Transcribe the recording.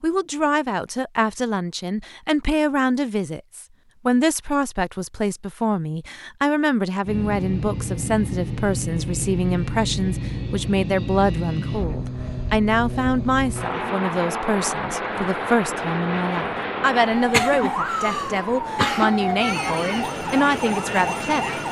We will drive out after luncheon and pay a round of visits. When this prospect was placed before me, I remembered having read in books of sensitive persons receiving impressions which made their blood run cold. I now found myself one of those persons for the first time in my life. I've had another row with that deaf devil, my new name for him, and I think it's rather clever.